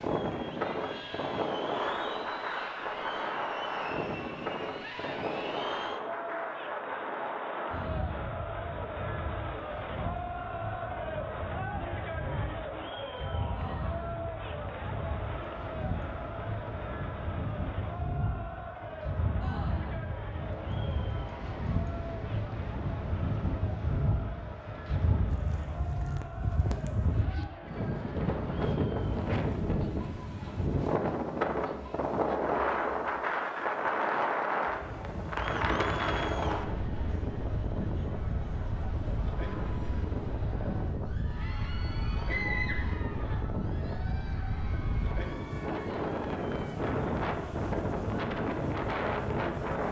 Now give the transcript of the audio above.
(no speech)